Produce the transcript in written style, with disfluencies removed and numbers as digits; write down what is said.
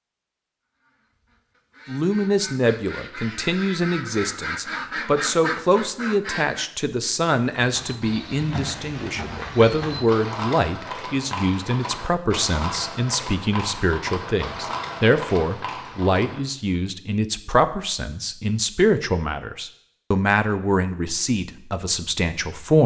Luminous nebula continues in existence, but so closely attached to the Sun as to be indistinguishable. Whether the word light is used in its proper sense in speaking of spiritual things. Therefore, light is used in its proper sense in spiritual matters. No matter we're in receipt of a substantial form,